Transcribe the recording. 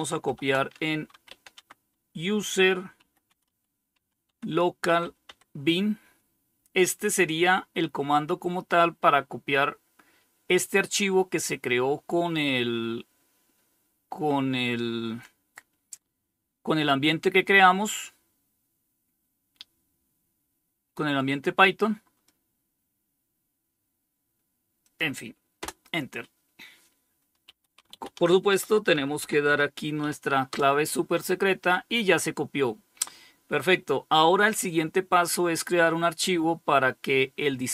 Vamos a copiar en user local bin. Este sería el comando como tal para copiar este archivo que se creó con el ambiente que creamos, con el ambiente Python. En fin, enter. Por supuesto tenemos que dar aquí nuestra clave súper secreta y ya se copió. Perfecto. Ahora el siguiente paso es crear un archivo para que el